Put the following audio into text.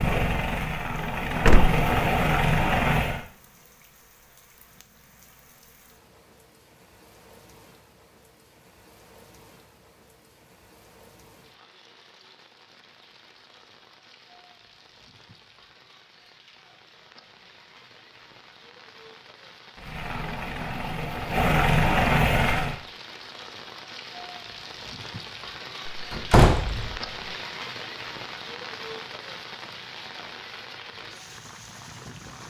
(no speech)